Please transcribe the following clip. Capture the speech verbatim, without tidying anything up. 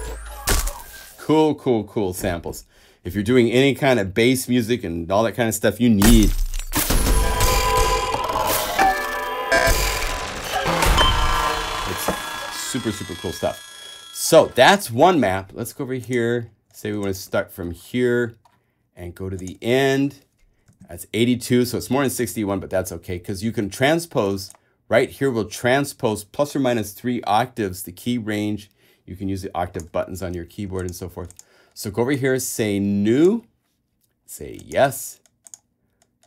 Cool, cool, cool samples. If you're doing any kind of bass music and all that kind of stuff, you need it's super, super cool stuff. So that's one map. Let's go over here. Say we want to start from here and go to the end. That's eighty-two, so it's more than sixty-one, but that's okay because you can transpose. Right here will transpose plus or minus three octaves, the key range. You can use the octave buttons on your keyboard and so forth. So go over here, say new, say yes.